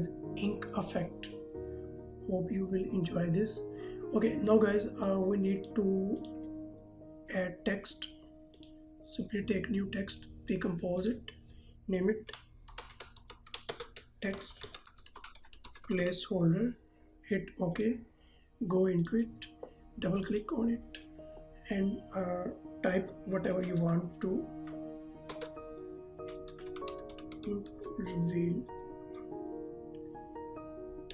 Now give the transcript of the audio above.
ink effect. Hope you will enjoy this. Okay, now guys, we need to add text. Simply take new text, decompose it, name it text placeholder, hit OK, go into it, double click on it, and type whatever you want to. Reveal